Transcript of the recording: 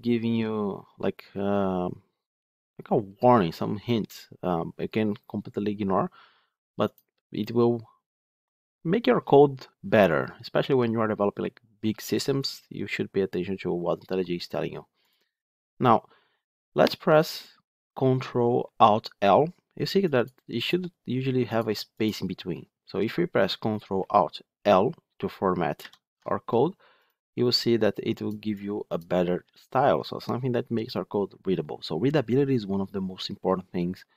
giving you like a warning, some hints. You can completely ignore, but it will make your code better, especially when you are developing like big systems. You should pay attention to what IntelliJ is telling you. Now, let's press Ctrl-Alt-L. You see that it should usually have a space in between. So if we press Ctrl-Alt-L to format our code, you will see that it will give you a better style, so something that makes our code readable. So readability is one of the most important things